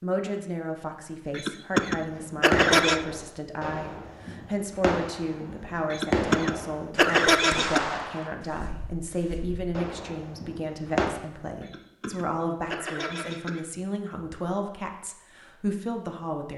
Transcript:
Modred's narrow, foxy face, heart-hiding a smile, and a persistent eye. Henceforward, too, the powers that tame the soul to death that cannot die, and save it even in extremes, began to vex and plague. These were all of bats' wings, and from the ceiling hung 12 cats, who filled the hall with their